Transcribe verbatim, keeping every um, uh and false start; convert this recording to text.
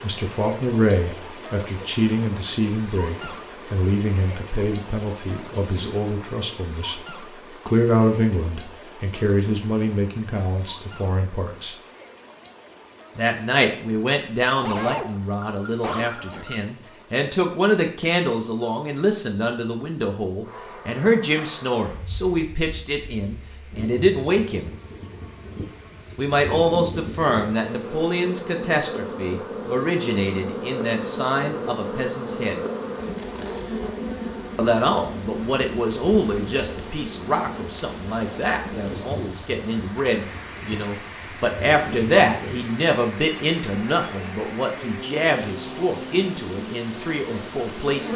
Mister Falkner Wraye, after cheating and deceiving Brigg, and leaving him to pay the penalty of his over-trustfulness, cleared out of England, and carried his money-making talents to foreign parts. That night we went down the lightning rod a little after ten, and took one of the candles along and listened under the window-hole, and heard Jim snoring, so we pitched it in, and it didn't wake him. We might almost affirm that Napoleon's catastrophe originated in that sign of a peasant's head. Let on, but what it was only just a piece of rock or something like that that's always getting into bread, you know. But after that he never bit into nothing but what he jabbed his fork into it in three or four places.